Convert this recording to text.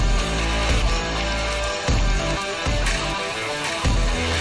(no speech)